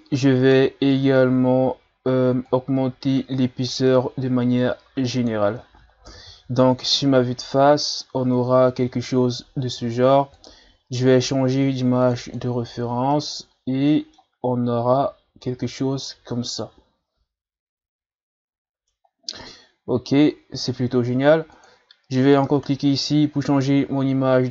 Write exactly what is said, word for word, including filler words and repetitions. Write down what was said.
Je vais également euh, augmenter l'épaisseur de manière générale. Donc sur ma vue de face, on aura quelque chose de ce genre. Je vais changer d'image de référence et on aura quelque chose comme ça. Ok, c'est plutôt génial. Je vais encore cliquer ici pour changer mon image